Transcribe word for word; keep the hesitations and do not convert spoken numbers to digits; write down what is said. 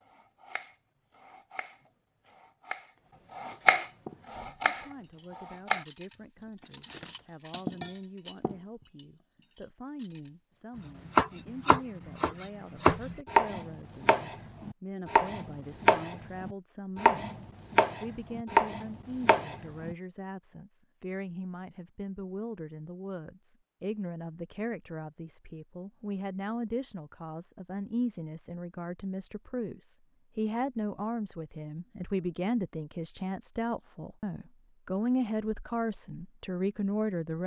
Trying to work it out in the different countries. Have all the men you want to help you. But find me, somewhere, an engineer that will lay out a perfect railroad to you. Men appointed by this colonel traveled some months. We began to be uneasy at Derozer's absence, fearing he might have been bewildered in the woods. Ignorant of the character of these people, we had now additional cause of uneasiness in regard to Mister Preuss. He had no arms with him, and we began to think his chance doubtful. Going ahead with Carson to reconnoiter the